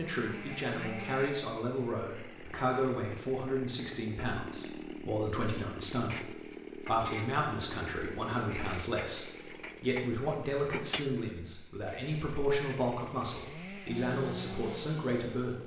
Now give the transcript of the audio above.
A troop each animal carries on a level road a cargo weighing 416 pounds, more than 29 stone, but in mountainous country 100 pounds less. Yet with what delicate slim limbs, without any proportional bulk of muscle, these animals support so great a burden.